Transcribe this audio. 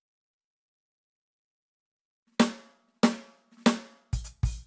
(no speech)